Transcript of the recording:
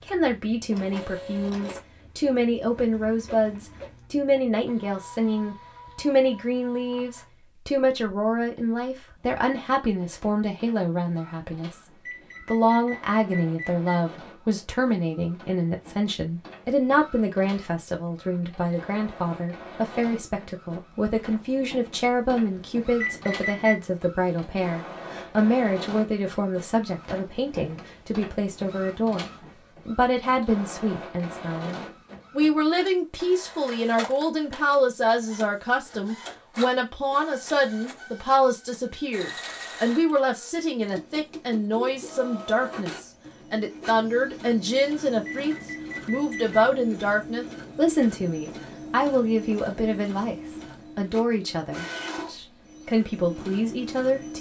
Can there be too many perfumes, too many open rosebuds, too many nightingales singing, too many green leaves, too much aurora in life? Their unhappiness formed a halo round their happiness. The long agony of their love was terminating in an ascension. It had not been the grand festival dreamed by the grandfather, a fairy spectacle, with a confusion of cherubim and cupids over the heads of the bridal pair, a marriage worthy to form the subject of a painting to be placed over a door. But it had been sweet and smiling. We were living peacefully in our golden palace, as is our custom, when upon a sudden the palace disappeared, and we were left sitting in a thick and noisome darkness, and it thundered, and jinns and afrits moved about in the darkness. Listen to me. I will give you a bit of advice. Adore each other. Can people please each other